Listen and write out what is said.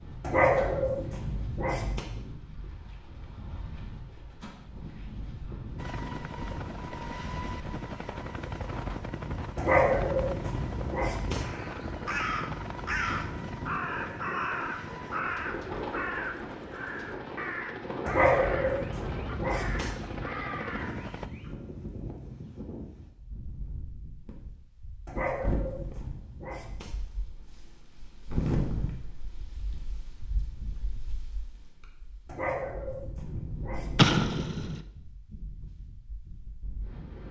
(no speech)